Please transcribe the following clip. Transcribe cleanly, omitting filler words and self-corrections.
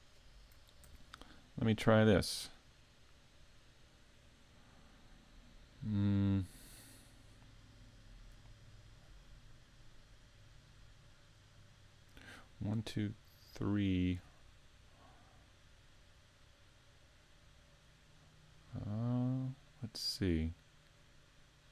Let me try this. One, 2, 3. Let's see.